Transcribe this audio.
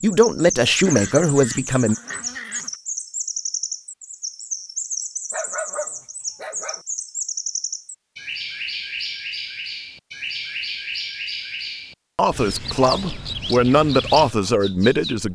You don't let a shoemaker who has become a... Authors Club, where none but authors are admitted, is a